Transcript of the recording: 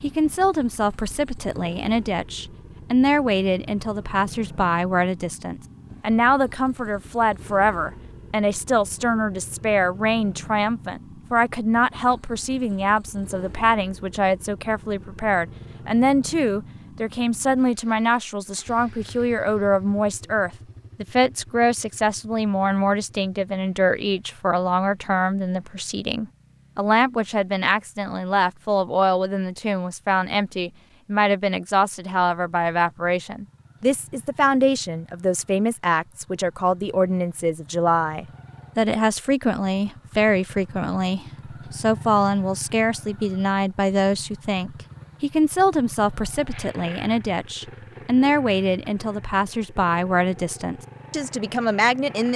He concealed himself precipitately in a ditch, and there waited until the passers-by were at a distance. And now the Comforter fled forever, and a still sterner despair reigned triumphant, for I could not help perceiving the absence of the paddings which I had so carefully prepared. And then, too, there came suddenly to my nostrils the strong peculiar odor of moist earth. The fits grow successively more and more distinctive, and endure each for a longer term than the preceding. A lamp which had been accidentally left full of oil within the tomb was found empty. It might have been exhausted, however, by evaporation. This is the foundation of those famous acts which are called the Ordinances of July. That it has frequently, very frequently, so fallen will scarcely be denied by those who think. He concealed himself precipitately in a ditch, and there waited until the passers-by were at a distance. To become a magnet in